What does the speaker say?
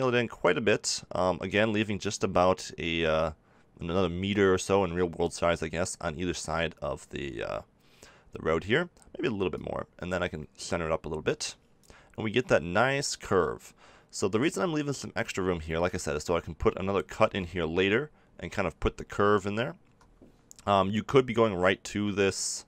it in quite a bit. Again, leaving just about another meter or so in real world size, I guess, on either side of the road here. Maybe a little bit more. And then I can center it up a little bit. And we get that nice curve. So the reason I'm leaving some extra room here, like I said, is so I can put another cut in here later and kind of put the curve in there. You could be going right to this